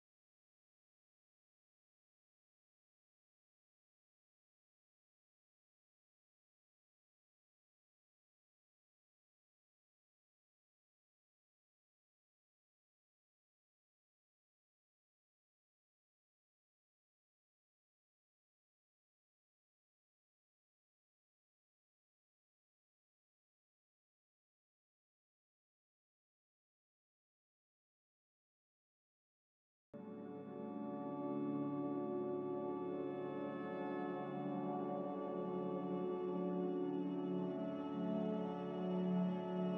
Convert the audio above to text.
(no speech)